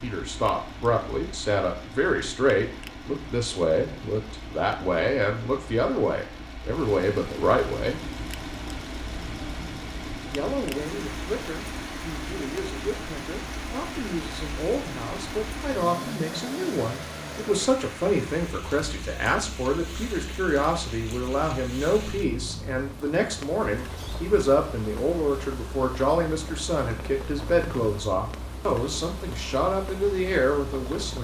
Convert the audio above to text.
Peter stopped abruptly, sat up very straight, looked this way, looked that way, and looked the other way. Every way but the right way. Yellow Wing, the flicker, he really is a good printer, often uses an old mouse, but quite often makes a new one. It was such a funny thing for Cresty to ask for that Peter's curiosity would allow him no peace, and the next morning he was up in the old orchard before jolly Mr. Sun had kicked his bedclothes off. Oh, something shot up into the air with a whistling